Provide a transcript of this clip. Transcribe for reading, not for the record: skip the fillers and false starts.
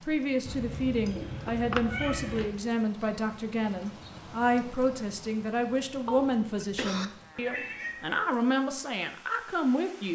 Previous to the feeding, I had been forcibly examined by Dr. Gannon, I protesting that I wished a woman physician. And I remember saying, I'll come with you.